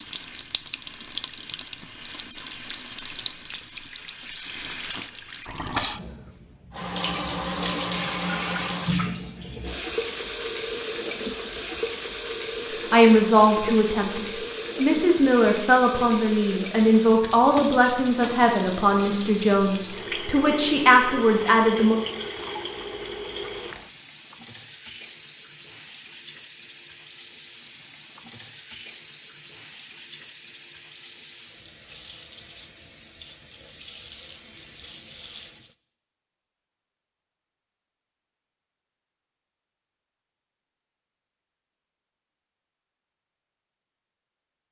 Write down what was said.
I am resolved to attempt it. Mrs. Miller fell upon her knees and invoked all the blessings of heaven upon Mr. Jones, to which she afterwards added the